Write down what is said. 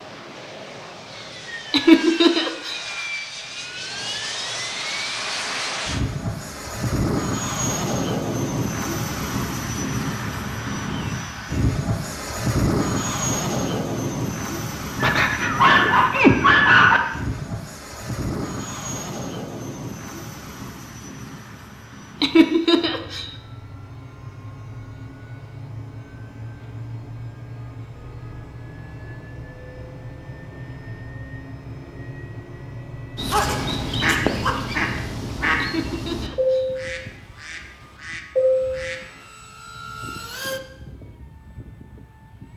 (no speech)